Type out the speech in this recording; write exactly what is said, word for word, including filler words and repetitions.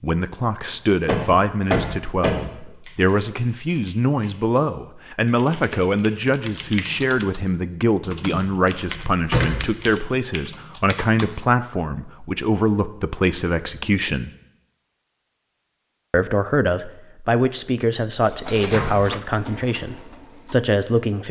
When the clock stood at five minutes to twelve, there was a confused noise below, and Malefico and the judges who shared with him the guilt of the unrighteous punishment took their places on a kind of platform which overlooked the place of execution. Or heard of, by which speakers have sought to aid their powers of concentration, such as looking